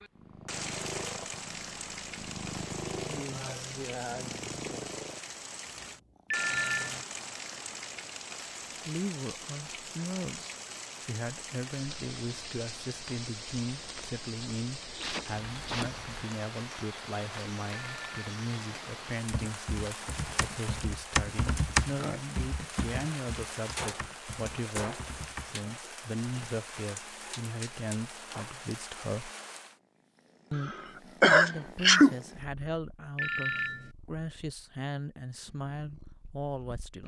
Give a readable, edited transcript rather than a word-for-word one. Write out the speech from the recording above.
Liver or nerves. She had evidently wished to assist in the gene settling in, having not been able to apply her mind to the music or painting she was supposed to be studying, nor indeed to any other subject whatever, since the news of their inheritance had reached her. And the princess had held out a gracious hand and smiled, all was still.